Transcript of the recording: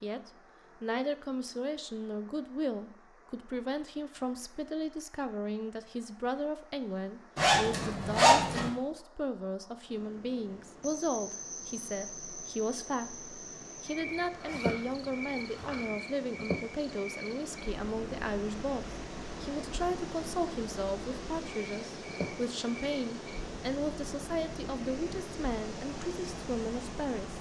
Yet, neither commiseration nor goodwill could prevent him from speedily discovering that his brother of England was the dullest and most perverse of human beings. He was old, he said. He was fat. He did not envy younger men the honor of living on potatoes and whiskey among the Irish bogs. He would try to console himself with partridges, with champagne, and with the society of the richest men and prettiest women of Paris.